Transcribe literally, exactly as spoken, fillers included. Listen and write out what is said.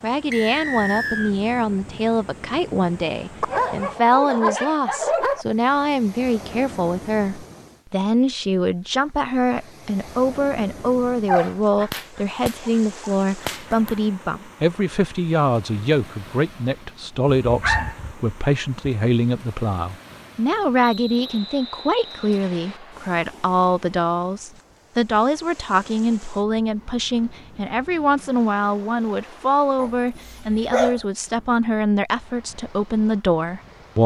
Raggedy Ann went up in the air on the tail of a kite one day, and fell and was lost, so now I am very careful with her. Then she would jump at her, and over and over they would roll, their heads hitting the floor, bumpity-bump. Every fifty yards a yoke of great-necked, stolid oxen were patiently hailing at the plough. Now Raggedy can think quite clearly, cried all the dolls. The dollies were talking and pulling and pushing, and every once in a while one would fall over, and the others would step on her in their efforts to open the door.